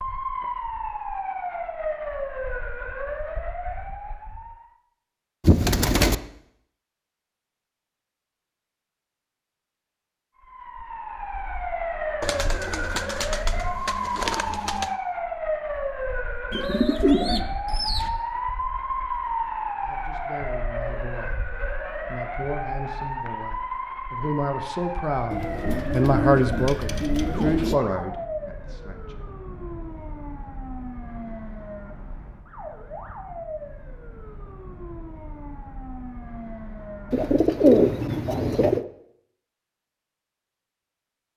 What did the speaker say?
Poor innocent boy, of whom I was so proud, and my heart is broken, very furrowed at the sight.